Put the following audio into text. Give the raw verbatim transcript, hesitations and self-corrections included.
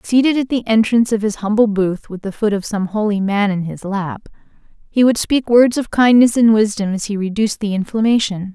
seated at the entrance of his humble booth with the foot of some holy man in his lap. He would speak words of kindness and wisdom as he reduced the inflammation.